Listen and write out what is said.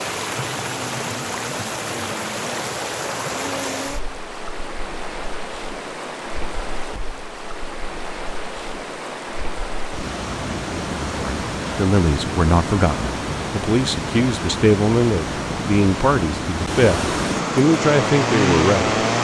The lilies were not forgotten. The police accused the stablemen of being parties to the theft. Dimitra think they were right.